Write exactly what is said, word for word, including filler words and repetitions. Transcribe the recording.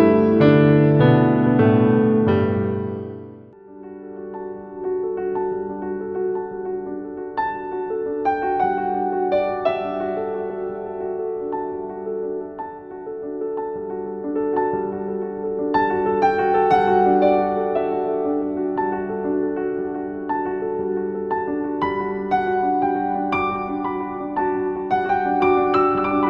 (no speech)